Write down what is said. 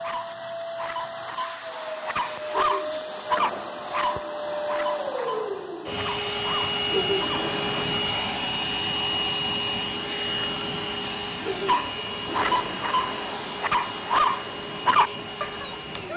(no speech)